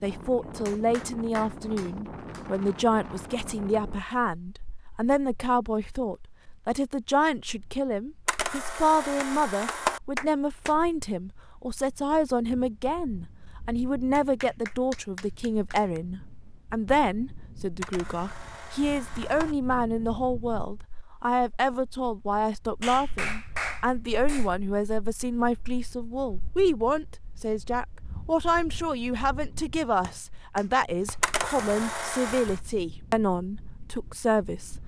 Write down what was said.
They fought till late in the afternoon, when the giant was getting the upper hand, and then the cowboy thought that if the giant should kill him, his father and mother would never find him or set eyes on him again, and he would never get the daughter of the king of Erin. And then, said the Gruagach, he is the only man in the whole world I have ever told why I stopped laughing, and the only one who has ever seen my fleece of wool. We want, says Jack, what I'm sure you haven't to give us, and that is common civility. Anon took service